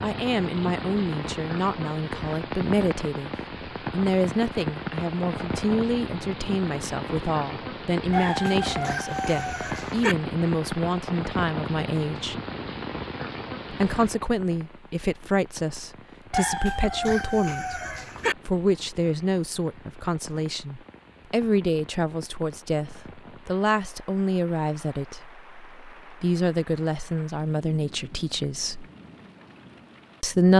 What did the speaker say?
I am in my own nature not melancholic but meditative, and there is nothing I have more continually entertained myself withal than imaginations of death, even in the most wanton time of my age. And consequently, if it frights us, 'tis a perpetual torment, for which there is no sort of consolation. Every day travels towards death, the last only arrives at it. These are the good lessons our Mother Nature teaches. The